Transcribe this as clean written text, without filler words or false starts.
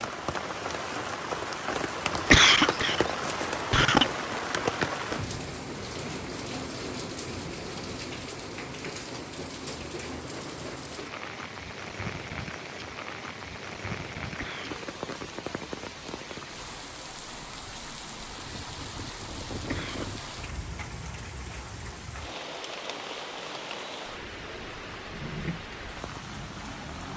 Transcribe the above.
(no speech)